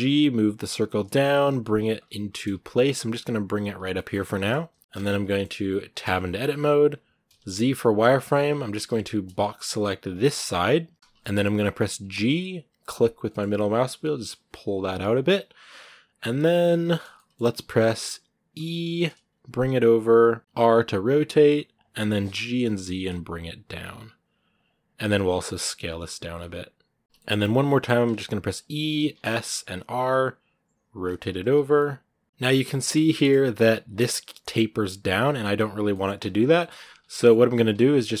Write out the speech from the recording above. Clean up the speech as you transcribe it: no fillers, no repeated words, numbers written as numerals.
G, move the circle down, bring it into place. I'm just going to bring it right up here for now. And then I'm going to tab into edit mode. Z for wireframe. I'm just going to box select this side. And then I'm going to press G, click with my middle mouse wheel, just pull that out a bit. And then let's press E, bring it over, R to rotate, and then G and Z and bring it down. And then we'll also scale this down a bit. And then one more time, I'm just going to press E, S, and R, rotate it over. Now you can see here that this tapers down and I don't really want it to do that. So what I'm going to do is just